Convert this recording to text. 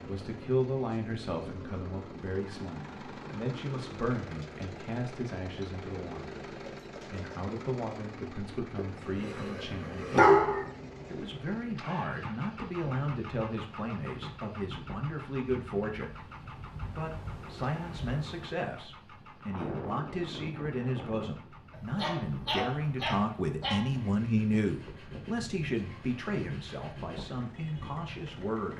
was to kill the lion herself and cut him up very small, and then she must burn him and cast his ashes into the water. And out of the water the prince would come free from the chain. It was very hard not to be allowed to tell his playmates of his wonderfully good fortune. But silence meant success, and he locked his secret in his bosom, not even daring to talk with anyone he knew, lest he should betray himself by some incautious word.